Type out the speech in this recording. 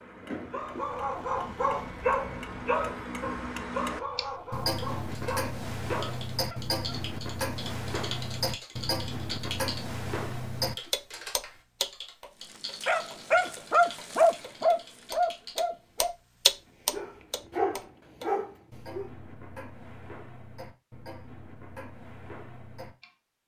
(no speech)